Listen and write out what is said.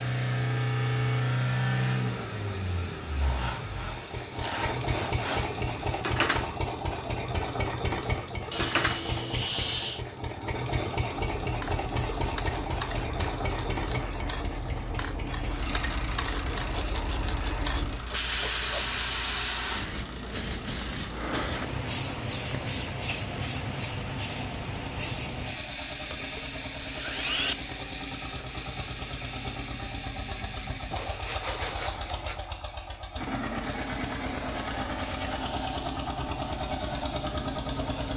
(no speech)